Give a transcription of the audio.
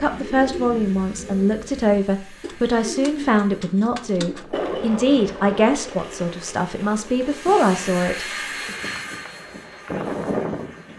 Up the first volume once and looked it over, but I soon found it would not do. Indeed, I guessed what sort of stuff it must be before I saw it.